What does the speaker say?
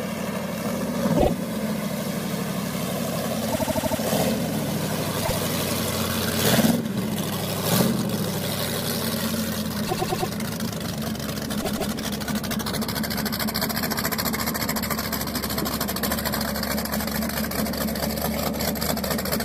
(no speech)